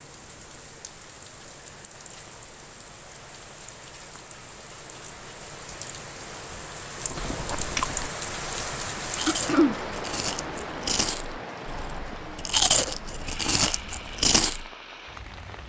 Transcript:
(no speech)